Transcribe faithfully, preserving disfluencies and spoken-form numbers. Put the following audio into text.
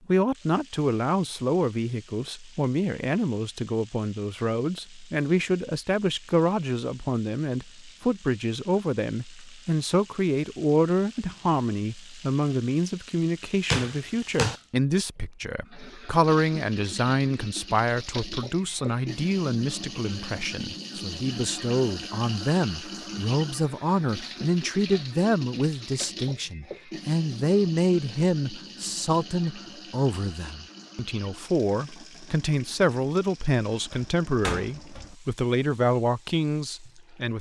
We ought not to allow slower vehicles or mere animals to go upon those roads, and we should establish garages upon them and footbridges over them, and so create order and harmony among the means of communication of the future. In this picture, coloring and design conspire to produce an ideal and mystical impression. So he bestowed on them robes of honor and entreated them with distinction, and they made him sultan over them. nineteen oh four contains several little panels contemporary with the later Valois kings and with